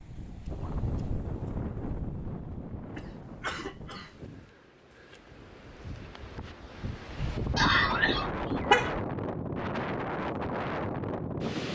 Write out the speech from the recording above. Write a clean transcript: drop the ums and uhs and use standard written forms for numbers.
(no speech)